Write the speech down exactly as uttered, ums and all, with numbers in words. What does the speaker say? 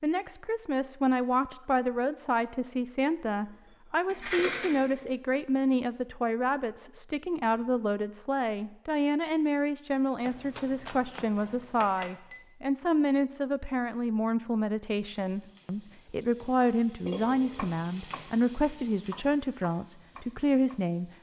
The next Christmas, when I walked by the roadside to see Santa, I was pleased to notice a great many of the toy rabbits sticking out of the loaded sleigh. Diana and Mary's general answer to this question was a sigh, and some minutes of apparently mournful meditation. It required him to resign his command, and requested his return to France to clear his name